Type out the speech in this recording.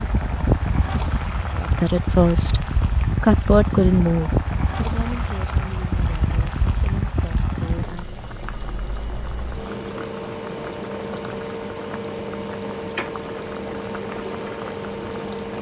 that at first Cuthbert couldn't move. But then he heard him leaving the water and swimming across the road.